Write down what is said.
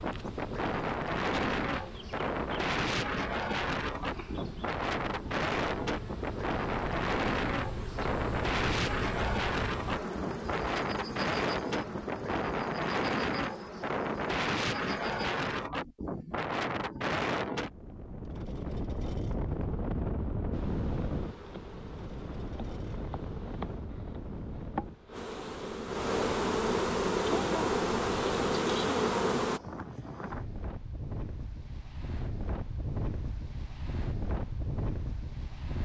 (no speech)